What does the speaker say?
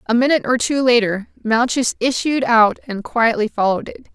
A minute or two later, Malchus issued out and quietly followed it.